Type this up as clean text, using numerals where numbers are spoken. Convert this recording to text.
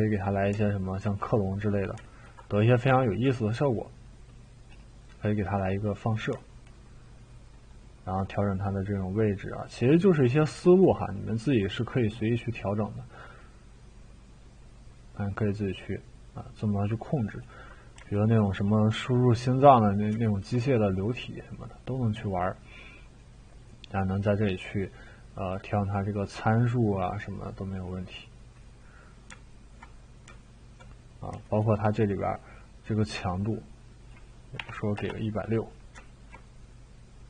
可以给它来一些什么像克隆之类的，得一些非常有意思的效果。可以给它来一个放射，然后调整它的这种位置啊，其实就是一些思路哈，你们自己是可以随意去调整的，可以自己去这么去控制。比如那种什么输入心脏的那种机械的流体什么的都能去玩，然后能在这里去调整它这个参数啊什么的都没有问题包括它这里边这个强度，比如说给个160。